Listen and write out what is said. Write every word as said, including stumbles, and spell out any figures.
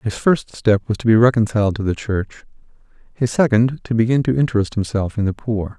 His first step was to be reconciled to the church. His second, to begin to interest himself in the poor.